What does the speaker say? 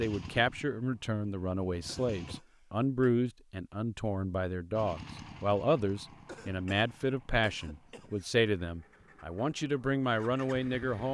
they would capture and return the runaway slaves, unbruised and untorn by their dogs, while others, in a mad fit of passion, would say to them, "I want you to bring my runaway nigger home."